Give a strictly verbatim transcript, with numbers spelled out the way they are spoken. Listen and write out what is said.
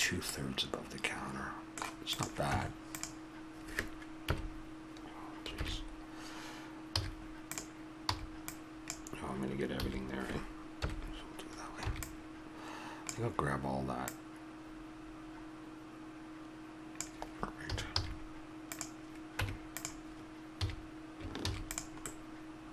two-thirds above the counter. It's not bad. Oh, please. Oh, I'm going to get everything there, eh? So we'll do it that way. I think I'll grab all that.